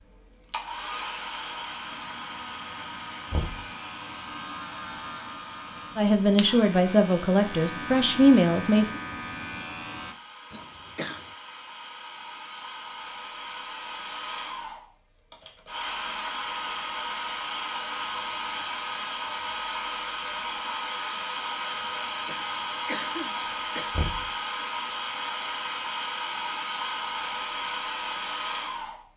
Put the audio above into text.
I have been assured by several collectors, fresh females may...